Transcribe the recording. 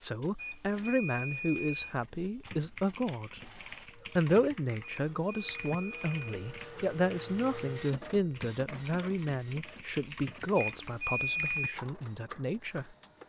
So every man who is happy is a god. And though in nature God is one only, yet there is nothing to hinder that very many should be gods by participation in that nature.